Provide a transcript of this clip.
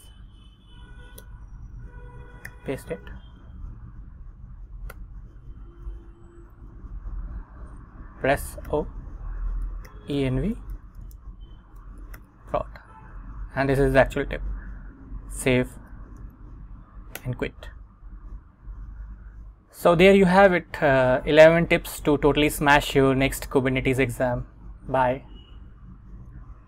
paste it. Press O, env plot, and this is the actual tip. Save and quit. So there you have it, 11 tips to totally smash your next Kubernetes exam. Bye.